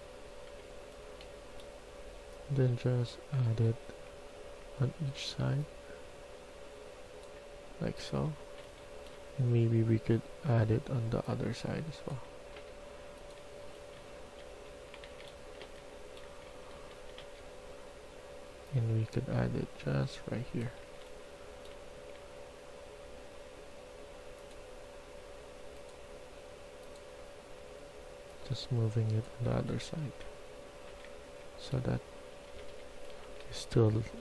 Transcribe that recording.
Then just add it on each side like so, and maybe we could add it on the other side as well. And we could add it just right here. Just moving it on the other side so that it's still